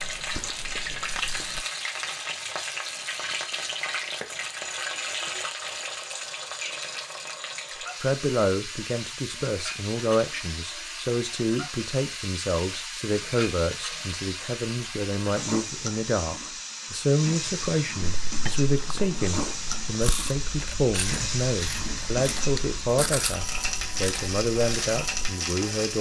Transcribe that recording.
Crab below began to disperse in all directions so as to betake themselves to their coverts and to the caverns where they might live in the dark. The ceremony of separation is with the Kosekin, the most sacred form of marriage. The lad thought it far better to go to Mother Roundabout and woo her daughter.